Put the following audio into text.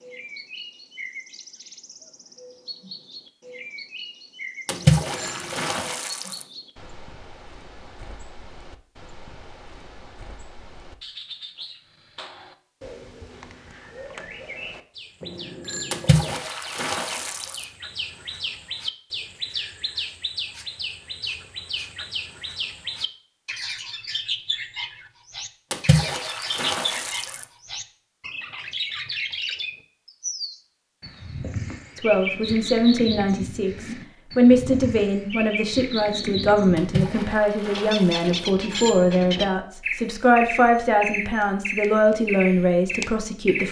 Was in 1796, when Mr. Devine, one of the shipwrights to the government and a comparatively young man of 44 or thereabouts, subscribed £5,000 to the loyalty loan raised to prosecute the